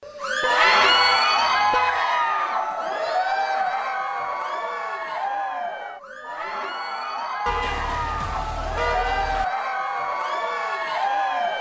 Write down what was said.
(no speech)